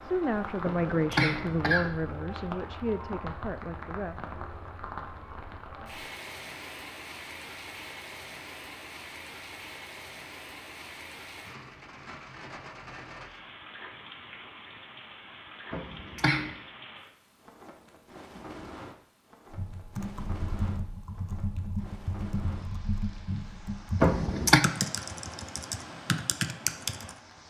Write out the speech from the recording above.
Soon after the migration to the warm rivers, in which he had taken part like the rest,